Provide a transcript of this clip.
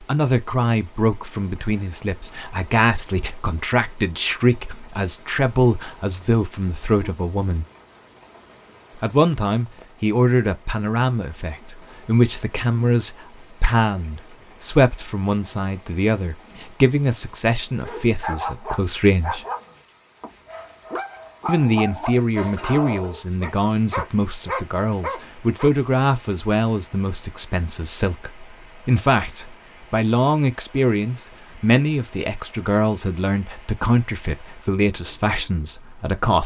Another cry broke from between his lips, a ghastly, contracted shriek, as treble as though from the throat of a woman. At one time, he ordered a panorama effect, in which the cameras panned, swept from one side to the other, giving a succession of faces at close range. Even the inferior materials in the gowns of most of the girls would photograph as well as the most expensive silk. In fact, by long experience, many of the extra girls had learned to counterfeit the latest fashions at a cost